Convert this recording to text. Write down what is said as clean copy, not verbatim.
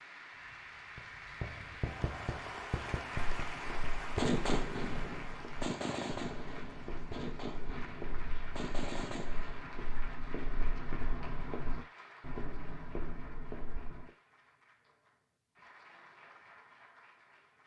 (no speech)